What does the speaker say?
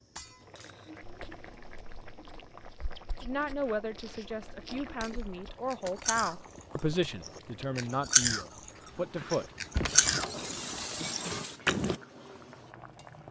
Did not know whether to suggest a few pounds of meat or a whole cow. A position determined not to yield. Foot to foot.